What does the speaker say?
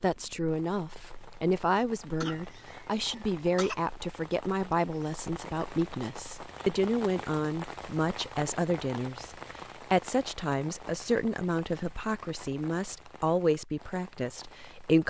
That's true enough. And if I was Bernard, I should be very apt to forget my Bible lessons about meekness. The dinner went on much as other dinners. At such times, a certain amount of hypocrisy must always be practiced in